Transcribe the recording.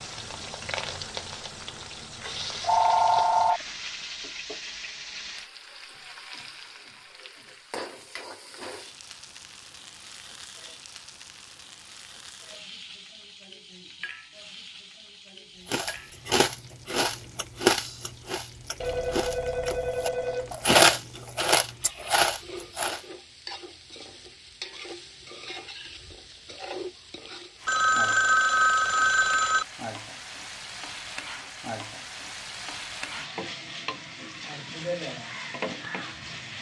(no speech)